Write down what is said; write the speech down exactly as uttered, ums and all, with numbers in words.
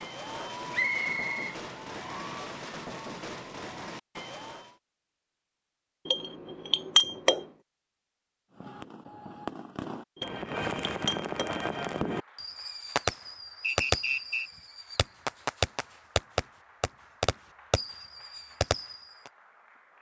(no speech)